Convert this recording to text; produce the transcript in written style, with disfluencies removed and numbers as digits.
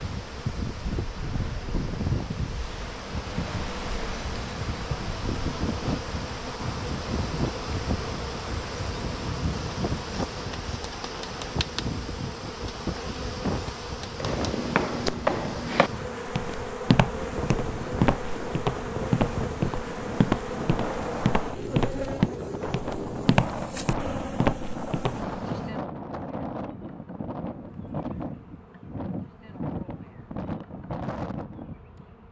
(no speech)